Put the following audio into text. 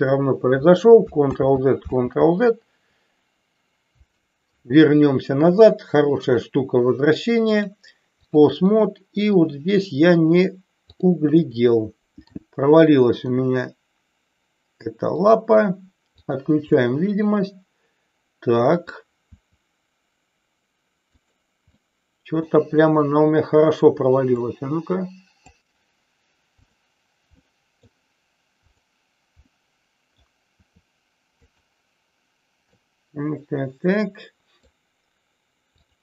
все равно произошел. Ctrl-Z, Ctrl-Z. Вернемся назад. Хорошая штука возвращения. Postmod. И вот здесь я не углядел. Провалилась у меня эта лапа. Отключаем видимость. Так. Что-то прямо она у меня хорошо провалилась. А ну-ка. Так.